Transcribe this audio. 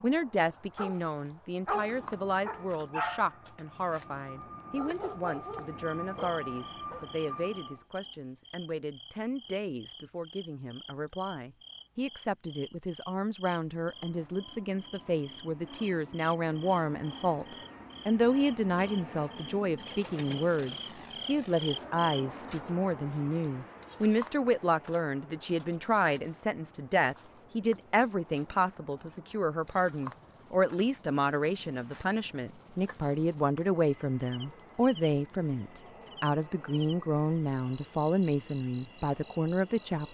When her death became known, the entire civilized world was shocked and horrified. He went at once to the German authorities, but they evaded his questions and waited 10 days before giving him a reply. He accepted it with his arms round her and his lips against the face where the tears now ran warm and salt. And though he had denied himself the joy of speaking in words, he had let his eyes speak more than he knew. When Mr. Whitlock learned that she had been tried and sentenced to death, he did everything possible to secure her pardon, or at least a moderation of the punishment. Nick Party had wandered away from them, or they from it, out of the green-grown mound of fallen masonry by the corner of the chapel